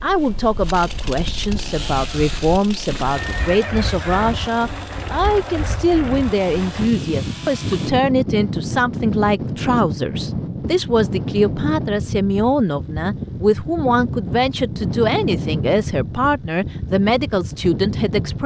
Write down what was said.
I will talk about questions, about reforms, about the greatness of Russia. I can still win their enthusiasm. Was to turn it into something like trousers. This was the Cleopatra Semyonovna, with whom one could venture to do anything, as her partner, the medical student, had expressed.